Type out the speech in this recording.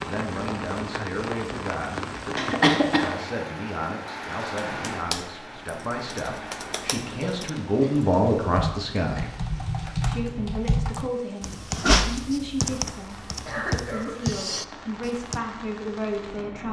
Then running down Stairway to God. Set to the onyx, now set to the onyx, step by step. She cast her golden ball across the sky. She opened her lips to call to him, and as she did so, she took to his heels and raced back over the road they had travelled.